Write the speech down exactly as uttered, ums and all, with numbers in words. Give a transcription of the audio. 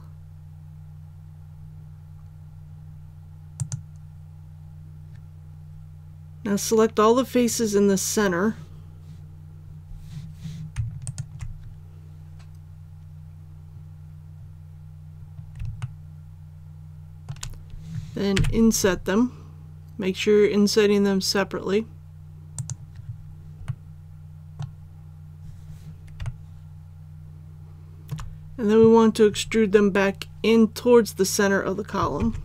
Now select all the faces in the center. Then inset them. Make sure you're insetting them separately. And then we want to extrude them back in towards the center of the column.